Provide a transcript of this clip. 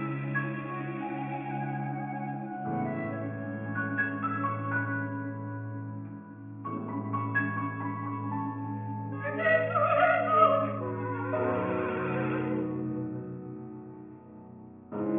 (no speech)